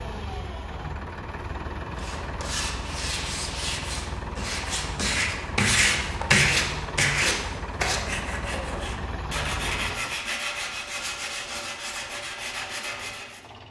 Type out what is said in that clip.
(no speech)